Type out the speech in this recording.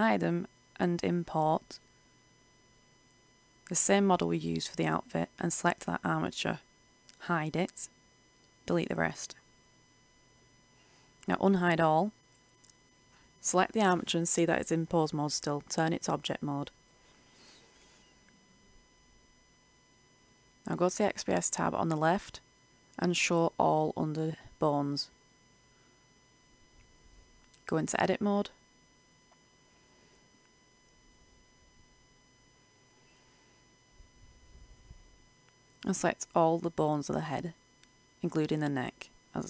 them and import the same model we used for the outfit and select that armature, hide it, delete the rest. Now unhide all, select the armature and see that it's in pose mode still, turn it to object mode. Now go to the XPS tab on the left and show all under bones. Go into edit mode. And select all the bones of the head, including the neck, as